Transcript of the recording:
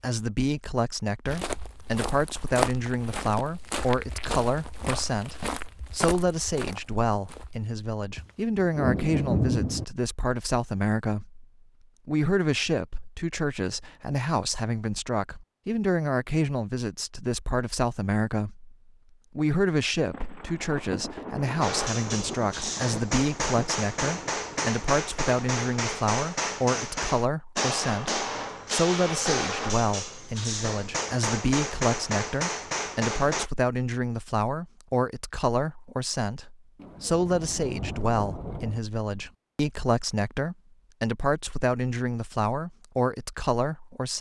as the bee collects nectar and departs without injuring the flower, or its color or scent, so let a sage dwell in his village. Even during our occasional visits to this part of South America, we heard of a ship, 2 churches, and a house having been struck. Even during our occasional visits to this part of South America, we heard of a ship, 2 churches, and a house having been struck. As the bee collects nectar and departs without injuring the flower, or its color or scent, so let a sage dwell in his village. As the bee collects nectar and departs without injuring the flower, or its color or scent, so let a sage dwell in his village. The bee collects nectar and departs without injuring the flower, or its color or scent.